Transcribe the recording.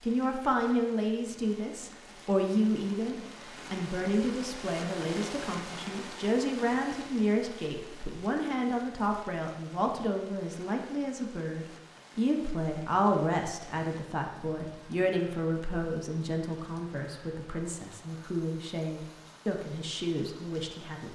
Can your fine young ladies do this? Or you either? And burning to display her latest accomplishment, Josie ran to the nearest gate, put one hand on the top rail, and vaulted over as lightly as a bird. You play, I'll rest, added the fat boy, yearning for repose and gentle converse with the princess in the cooling shade. Shook in his shoes and wished he hadn't